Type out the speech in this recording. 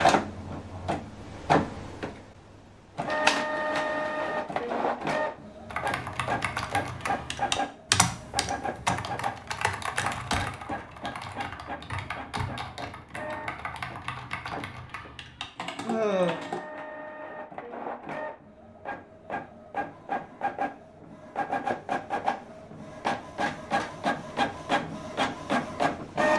(no speech)